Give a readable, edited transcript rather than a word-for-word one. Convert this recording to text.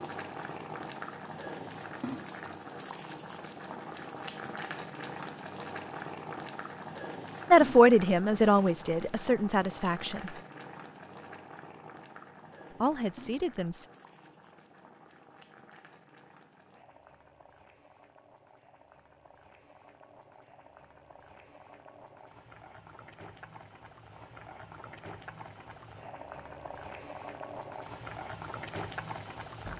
That afforded him, as it always did, a certain satisfaction. All had seated themselves.